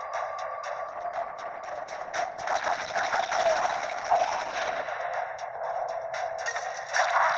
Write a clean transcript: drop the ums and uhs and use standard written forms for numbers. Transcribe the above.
(no speech)